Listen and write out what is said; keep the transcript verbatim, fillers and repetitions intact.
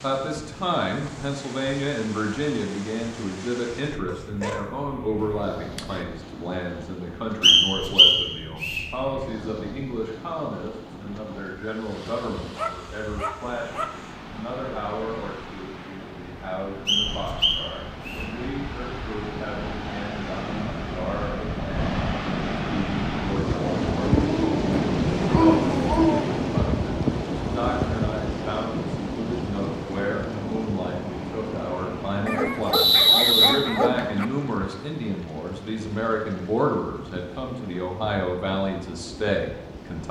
At this time, Pennsylvania and Virginia began to exhibit interest in their own overlapping claims to lands in the country northwest of the Ohio. Policies of the English colonists and of their general government were ever flashing. Another hour or two to be housed in the boxcar, and we or crew having handed on the car of the land. Doctor and I found a secluded nook where, in the moonlight, we took our final flight. Although driven back in numerous Indian wars, these American borderers had come to the Ohio Valley to stay.